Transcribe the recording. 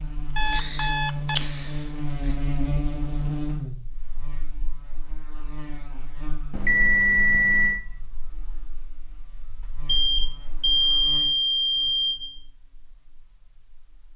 (no speech)